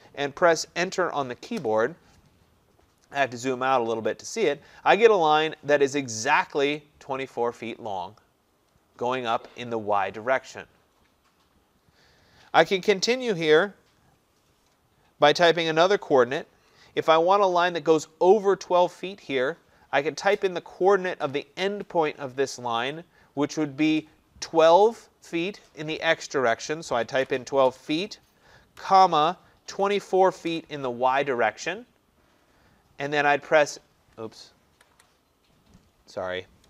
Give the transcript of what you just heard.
and press Enter on the keyboard, I have to zoom out a little bit to see it, I get a line that is exactly 24 feet long, going up in the Y direction. I can continue here by typing another coordinate. If I want a line that goes over 12 feet here, I can type in the coordinate of the end point of this line, which would be 12 feet in the X direction. So I type in 12 feet, comma, 24 feet in the Y direction. And then I'd press, oops, sorry,